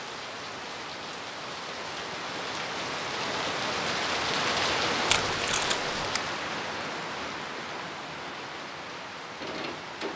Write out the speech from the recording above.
(no speech)